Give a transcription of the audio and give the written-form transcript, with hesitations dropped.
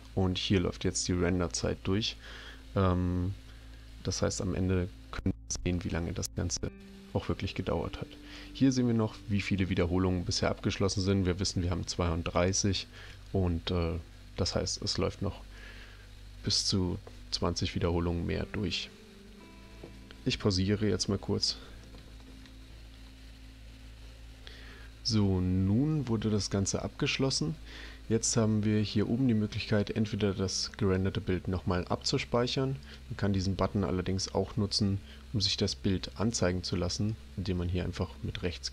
und hier läuft jetzt die Renderzeit durch. Das heißt, am Ende können wir sehen, wie lange das Ganze auch wirklich gedauert hat. Hier sehen wir noch, wie viele Wiederholungen bisher abgeschlossen sind. Wir wissen, wir haben 32 und das heißt, es läuft noch bis zu 20 Wiederholungen mehr durch. Ich pausiere jetzt mal kurz. So, nun wurde das Ganze abgeschlossen. Jetzt haben wir hier oben die Möglichkeit, entweder das gerenderte Bild nochmal abzuspeichern. Man kann diesen Button allerdings auch nutzen, um sich das Bild anzeigen zu lassen, indem man hier einfach mit rechts